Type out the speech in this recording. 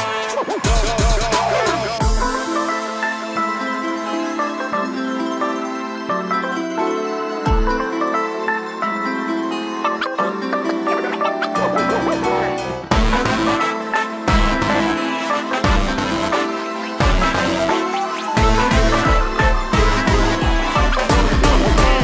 (no speech)